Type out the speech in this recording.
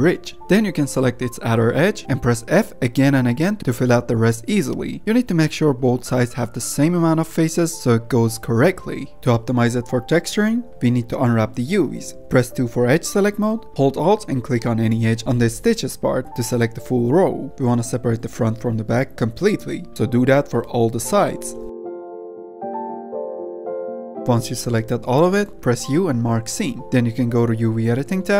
bridge. Then you can select its outer edge and press F again and again to fill out the rest easily. You need to make sure both sides have the same amount of faces so it goes correctly. To optimize it for texturing, we need to unwrap the UVs. Press 2 for edge select mode, hold Alt and click on any edge on the stitches part to select the full row. We want to separate the front from the back completely, so do that for all the sides. Once you selected all of it, press U and mark Scene. Then you can go to UV Editing tab